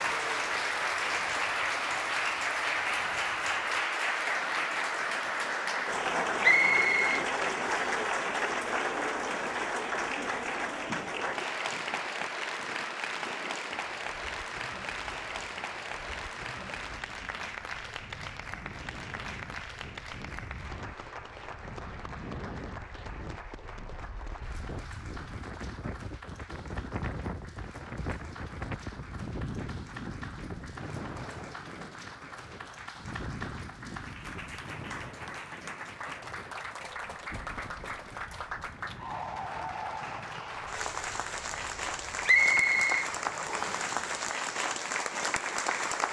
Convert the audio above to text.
(no speech)